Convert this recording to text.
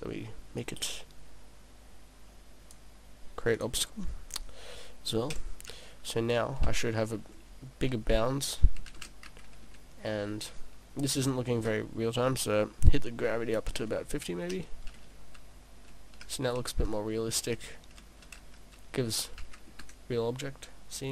Let me make it create obstacle as well. So now I should have a bigger bounds, and this isn't looking very real time, so hit the gravity up to about 50 maybe. So now it looks a bit more realistic, gives real object.